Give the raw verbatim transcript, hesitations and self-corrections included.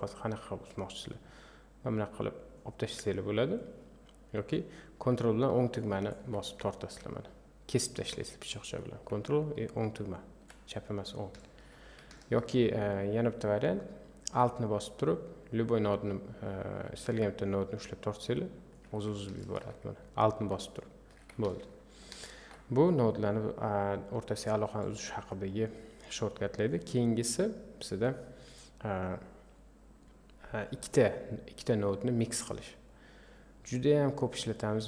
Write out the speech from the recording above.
Boshqa qanaqa bosmoqchisizlar? Mana bunaqa qilib olib tashlasanglar bo'ladi. yoki kontrol bilan o'ng tugmani bosib tortasizlar mana. Kesib tashlaysiz pichoqcha bilan. Kontrol va o'ng tugma. Chap emas o'ng. Yoki yana bitta variant altni bosib turib, любой nodni istalgan bitta nodni ushlab tortsanglar, o'zi uzib yuboradi mana. Altni bosib turib. Bo'ldi. Bu nodlarni o'rtasiga aloqani uzish haqidagi shortcutlar. Keyingisi bizda ikkita ikkita nodni mix qilish. Juda ham ko'p ishlatamiz